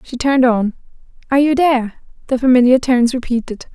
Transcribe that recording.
She turned on. "Are you there?" the familiar tones repeated.